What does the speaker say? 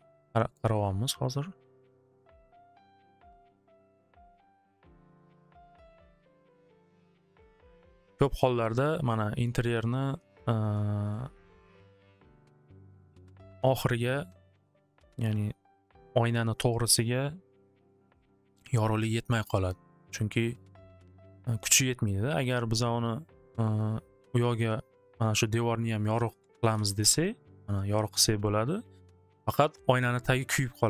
Караванбыз hozir. Ko'p hollarda mana interyerni oxiriga, ya'ni oynani to'g'risiga yorug'lik yetmay qoladi. Chunki kuchi yetmaydi. Agar biz uni u yoqga mana shu devorni ham yorug' qilamiz desak, mana yorug' qilsak bo'ladi. Faqat oynani tagi kuyib qoladi.